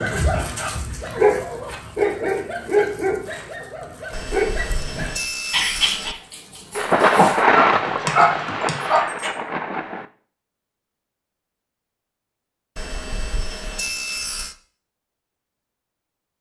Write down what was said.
(no speech)